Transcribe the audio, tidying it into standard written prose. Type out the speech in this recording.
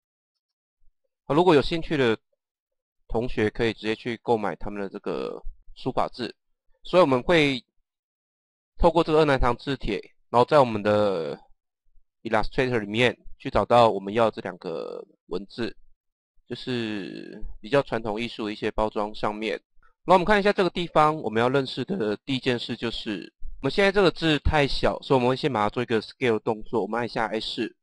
如果有兴趣的同学可以直接去购买他们的这个书法字，所以我们会透过这个2南堂字帖，然后在我们的 Illustrator 里面去找到我们要这2个文字，就是比较传统艺术的一些包装上面。然后我们看一下这个地方，我们要认识的第一件事就是，我们现在这个字太小，所以我们会先把它做一个 scale 动作，我们按一下 S4，